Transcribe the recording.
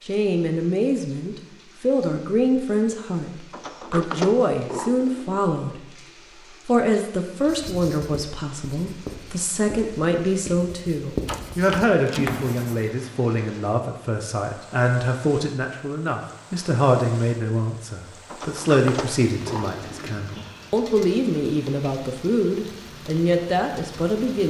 Shame and amazement filled our green friend's heart, but joy soon followed. For as the first wonder was possible, the second might be so too. You have heard of beautiful young ladies falling in love at first sight, and have thought it natural enough. Mr. Harding made no answer, but slowly proceeded to light his candle. Won't believe me even about the food, and yet that is but a beginning.